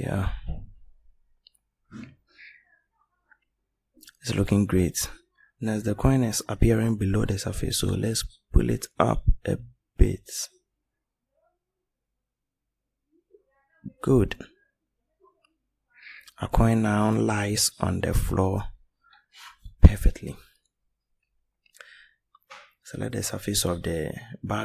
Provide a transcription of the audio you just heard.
Yeah, it's looking great. Now the coin is appearing below the surface, so let's pull it up a bit. Good. Our coin now lies on the floor perfectly. Select the surface of the bag